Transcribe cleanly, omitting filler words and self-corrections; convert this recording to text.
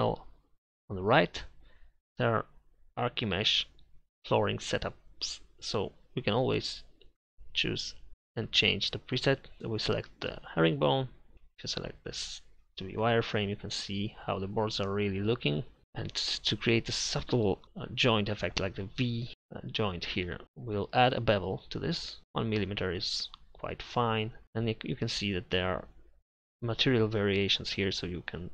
Now on the right there are Archimesh flooring setups, so we can always choose and change the preset. We select the herringbone. If you select this to be wireframe, you can see how the boards are really looking. And to create a subtle joint effect like the V joint here, we'll add a bevel to this. 1 mm is quite fine, and you can see that there are material variations here, so you can